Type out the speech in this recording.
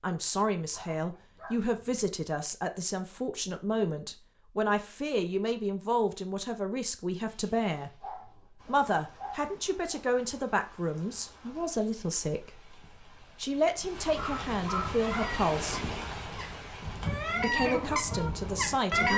"I'm sorry, Miss Hale, you have visited us at this unfortunate moment, when I fear you may be involved in whatever risk we have to bear. Mother, hadn't you better go into the back rooms?" He was a little sick. She let him take her hand and feel her pulse, and became accustomed to the sight of